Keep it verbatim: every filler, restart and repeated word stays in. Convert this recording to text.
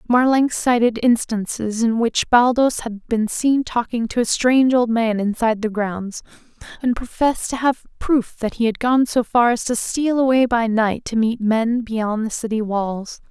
Marlanx cited instances in which Baldos had been seen talking to a strange old man inside the grounds, and professed to have proof that he had gone so far as to steal away by night to meet men beyond the city walls.